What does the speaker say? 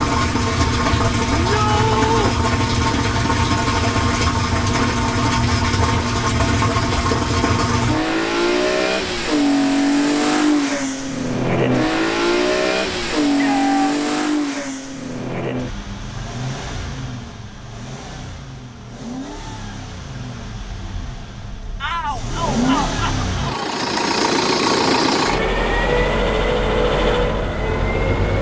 (no speech)